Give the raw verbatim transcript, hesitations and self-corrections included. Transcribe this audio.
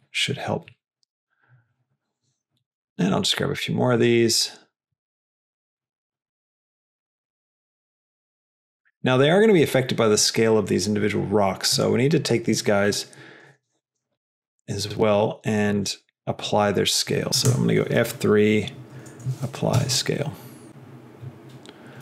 should help. And I'll just grab a few more of these. Now they are going to be affected by the scale of these individual rocks, so we need to take these guys as well and apply their scale. So I'm going to go F three, apply scale.